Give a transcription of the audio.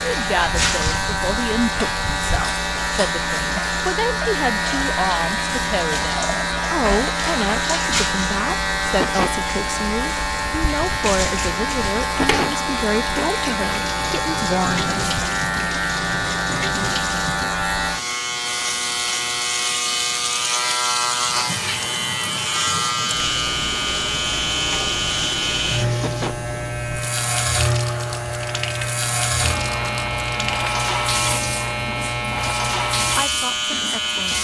He gathered those before he unhooked himself, said the Queen, for then he had 2 arms to carry them. Oh, Annette, won't you give them back? Said Elsie coaxingly. You know Flora is a visitor, and you must be very polite to her. Kittens warned her.